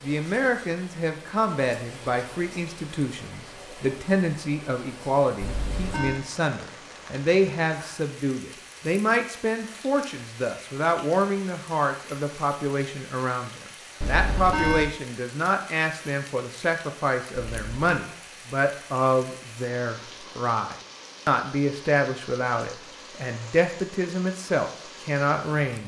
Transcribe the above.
The Americans have combated by free institutions the tendency of equality to keep men asunder, and they have subdued it. They might spend fortunes thus without warming the hearts of the population around them. That population does not ask them for the sacrifice of their money, but of their pride. It cannot be established without it, and despotism itself cannot reign